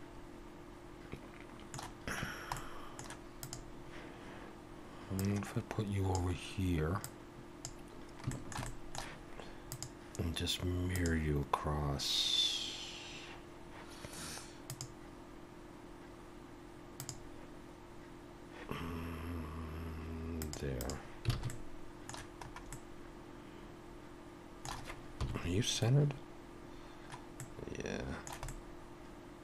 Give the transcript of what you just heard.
If I put you over here and just mirror you across. There. Are you centered? Yeah.